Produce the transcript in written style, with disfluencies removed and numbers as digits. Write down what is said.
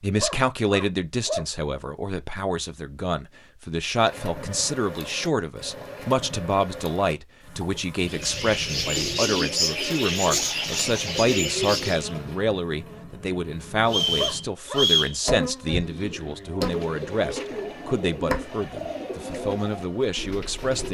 They miscalculated their distance, however, or the powers of their gun, for the shot fell considerably short of us, much to Bob's delight, to which he gave expression by the utterance of a few remarks of such biting sarcasm and raillery that they would infallibly have still further incensed the individuals to whom they were addressed, could they but have heard them. The fulfillment of the wish you expressed